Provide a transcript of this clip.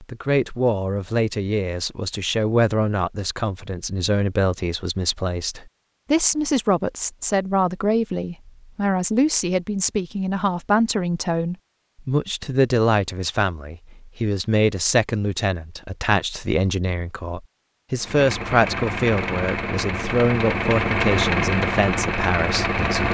The Great War of later years was to show whether or not this confidence in his own abilities was misplaced. This Mrs. Roberts said rather gravely, whereas Lucy had been speaking in a half-bantering tone. Much to the delight of his family, he was made a second lieutenant attached to the engineering corps. His first practical field work was in throwing up fortifications and defence at Paris and Sedan.